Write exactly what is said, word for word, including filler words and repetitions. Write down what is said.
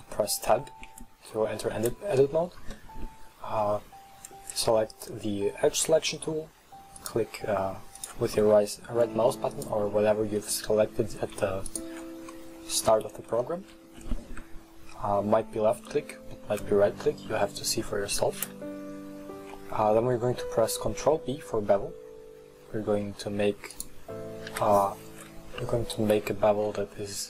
press tab to enter edit, edit mode. Uh, select the edge selection tool, click uh, with your right, right mouse button or whatever you've selected at the start of the program. Uh, might be left click, it might be right click, you have to see for yourself. Uh, then we're going to press control B for bevel. We're going to make uh, we're going to make a bevel that is